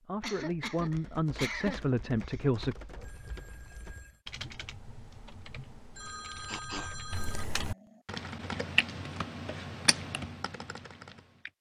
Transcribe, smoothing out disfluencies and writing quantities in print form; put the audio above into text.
After at least one unsuccessful attempt to kill